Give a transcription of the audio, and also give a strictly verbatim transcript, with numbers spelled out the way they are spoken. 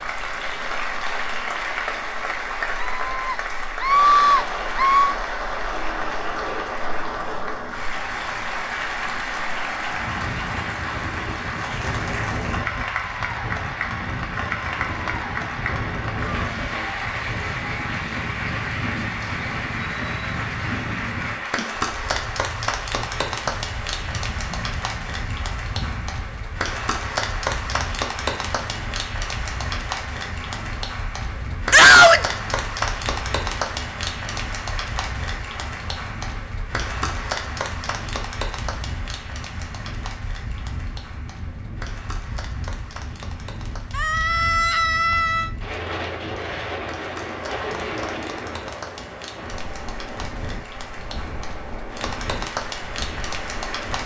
(no speech)